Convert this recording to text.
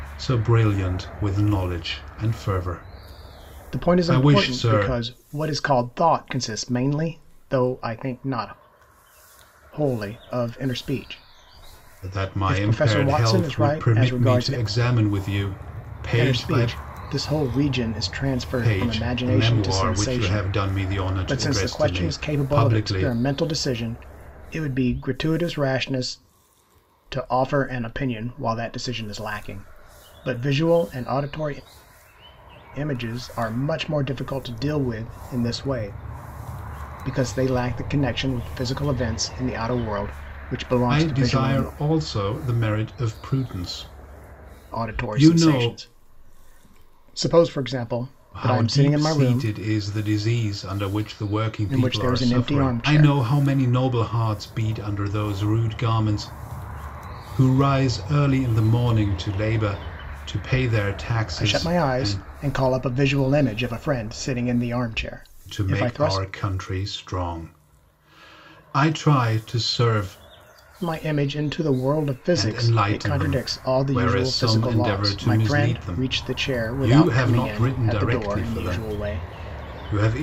so brilliant with knowledge and fervor. The point is important because what is called thought consists mainly, though I think not wholly, of inner speech. That my impaired health would permit me to examine with you, page by page. This whole region is transferred from imagination to sensation. Which you have done me the honor but since the question is capable of experimental decision, it would be gratuitous rashness to offer an opinion while that decision is lacking. But visual and auditory images are much more difficult to deal with in this way, because they lack the connection with physical events in the outer world, which belongs to visual. I desire also the merit of prudence. Auditory sensations. Suppose, for example, that I'm sitting in my room, how deep-seated is the disease under which the working people are suffering. I know how many noble hearts beat under those rude garments, who rise early in the morning to labor, to pay their taxes. I shut my eyes and call up a visual image of a friend sitting in the armchair. To make our country strong. I try to serve my image into the world of physics. It contradicts all the usual physical laws. My friend reached the chair without coming in at the door in the usual way. You have